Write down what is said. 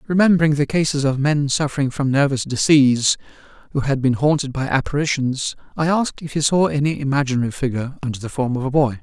Remembering the cases of men suffering from nervous disease who had been haunted by apparitions, I asked if he saw any imaginary figure under the form of a boy.